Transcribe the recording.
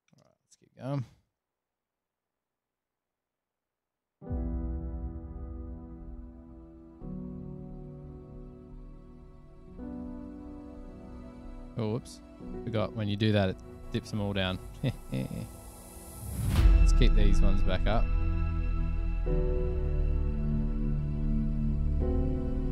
All right, let's keep going. Oh, whoops. Forgot when you do that, it dips them all down. Let's keep these ones back up.